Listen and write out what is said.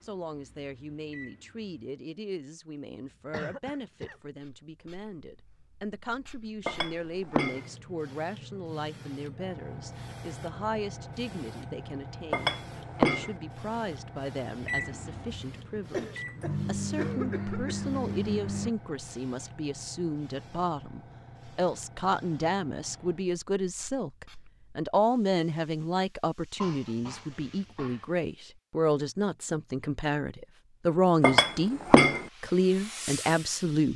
So long as they are humanely treated, it is, we may infer, a benefit for them to be commanded. And the contribution their labor makes toward rational life and their betters is the highest dignity they can attain, and should be prized by them as a sufficient privilege. A certain personal idiosyncrasy must be assumed at bottom, else cotton damask would be as good as silk, and all men having like opportunities would be equally great. The world is not something comparative. The wrong is deep, clear, and absolute.